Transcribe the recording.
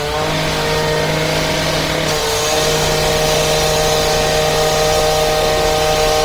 (no speech)